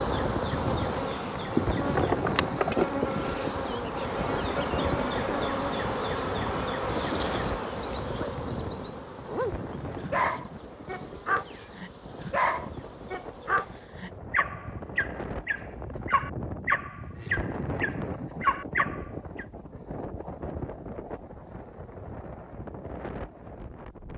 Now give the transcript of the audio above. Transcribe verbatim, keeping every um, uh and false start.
(no speech)